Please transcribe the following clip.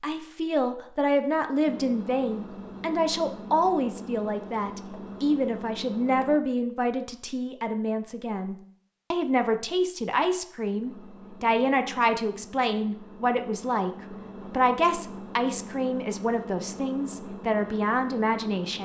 I feel that I have not lived in vain, and I shall always feel like that, even if I should never be invited to tea at a manse again. I have never tasted ice cream." Diana tried to explain what it was like, but I guess ice cream is one of those things that are beyond imagination.